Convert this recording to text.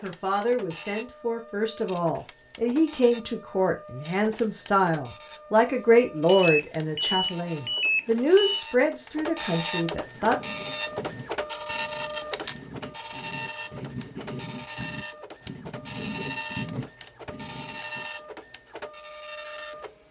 Her father was sent for first of all, and he came to court in handsome style, like a great lord and a chatelaine. The news spreads through the country that